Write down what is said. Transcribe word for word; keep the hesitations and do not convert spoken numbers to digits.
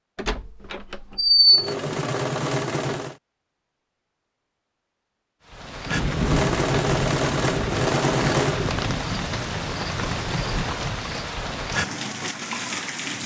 (no speech)